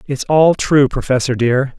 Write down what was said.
It's all true, Professor dear.